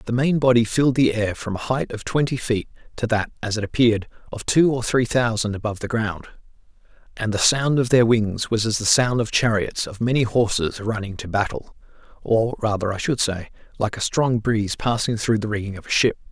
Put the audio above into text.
The main body filled the air from a height of 20 feet to that, as it appeared, of 2,000 or 3,000 above the ground. And the sound of their wings was as the sound of chariots of many horses running to battle, or rather I should say, like a strong breeze passing through the rigging of a ship.